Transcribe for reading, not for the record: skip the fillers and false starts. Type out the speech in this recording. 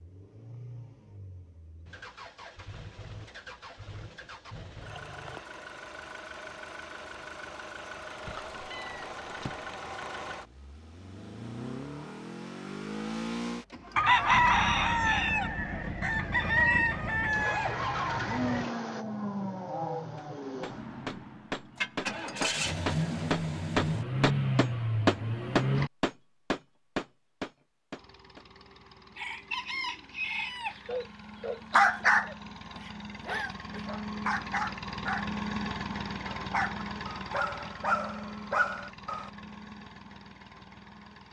(no speech)